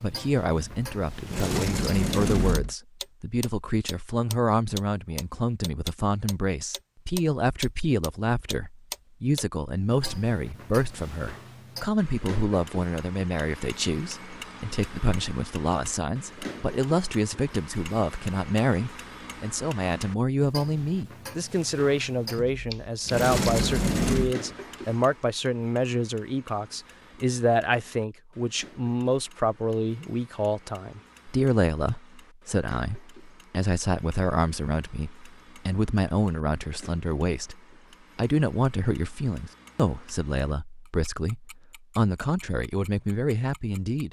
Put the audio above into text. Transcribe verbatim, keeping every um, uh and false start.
But here I was interrupted without waiting for any further words. The beautiful creature flung her arms around me and clung to me with a fond embrace. Peal after peal of laughter, musical and most merry, burst from her. Common people who love one another may marry if they choose, and take the punishment which the law assigns, but illustrious victims who love cannot marry. And so, my Aunt Amor, you have only me. This consideration of duration, as set out by certain periods and marked by certain measures or epochs, is that, I think, which most properly we call time. Dear Layla, said I, as I sat with her arms around me, and with my own around her slender waist, I do not want to hurt your feelings. Oh, said Layla, briskly. On the contrary, it would make me very happy indeed.